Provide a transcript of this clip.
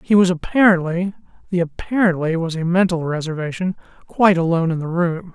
He was apparently was a mental reservation, quite alone in the room.